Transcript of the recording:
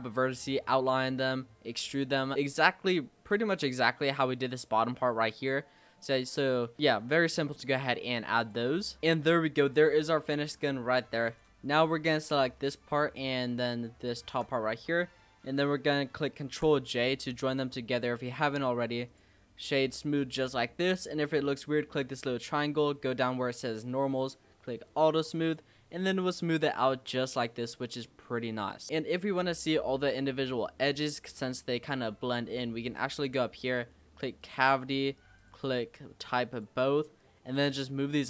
vertices, outline them, extrude them pretty much exactly how we did this bottom part right here. So yeah, very simple to go ahead and add those. And there we go, there is our finished skin right there. Now we're gonna select this part and then this top part right here, and then we're gonna click Ctrl J to join them together if you haven't already. Shade smooth just like this, and if it looks weird, click this little triangle, go down where it says normals, click auto smooth, and then we'll smooth it out just like this, which is pretty nice. And if we want to see all the individual edges, since they kind of blend in, we can actually go up here, click cavity, click type of both, and then just move these